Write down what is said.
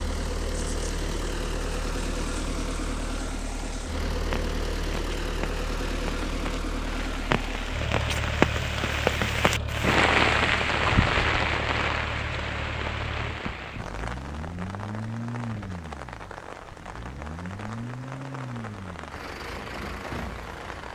(no speech)